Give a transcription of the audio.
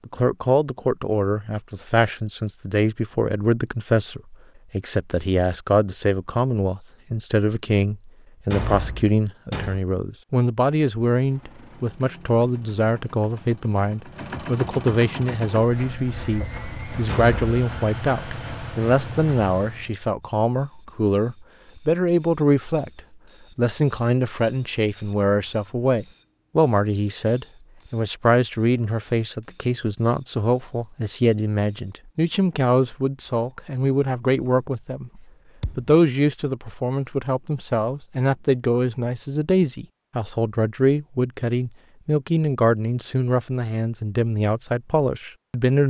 The clerk called the court to order after the fashion since the days before Edward the Confessor, except that he asked God to save a commonwealth instead of a king, and the prosecuting attorney rose. When the body is wearied with much toil, the desire to cultivate the mind, or the cultivation it has already received, is gradually wiped out. In less than an hour she felt calmer, cooler, better able to reflect, less inclined to fret and chafe and wear herself away. "Well, Marty," he said, and was surprised to read in her face that the case was not so hopeful as he had imagined. "Newcham cows would sulk, and we would have great work with them. But those used to the performance would help themselves, and up they'd go as nice as a daisy. Household drudgery, wood-cutting, milking, and gardening soon roughen the hands and dim the outside polish. Been